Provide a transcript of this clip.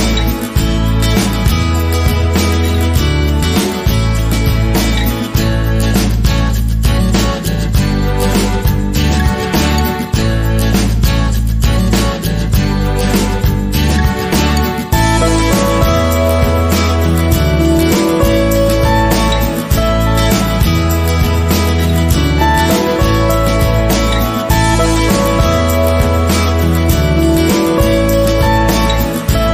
(no speech)